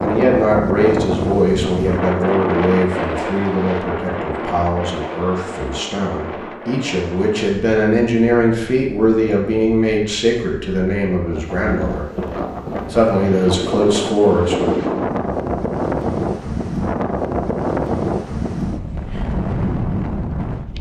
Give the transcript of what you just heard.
He had not raised his voice when he had been rolled away from 3 little protective piles of earth and stone, each of which had been an engineering feat worthy of being made sacred to the name of his grandmother. Suddenly those close floors were